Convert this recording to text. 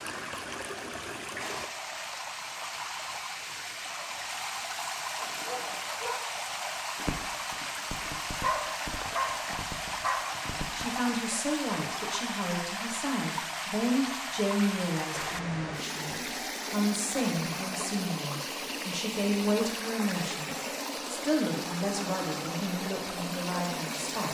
She found her so light that she hurried to her side. Then Jane realised her emotion. Unseen became seen, and she gave way to her emotions, still looking less ruddy than he looked on the arrival of the spot.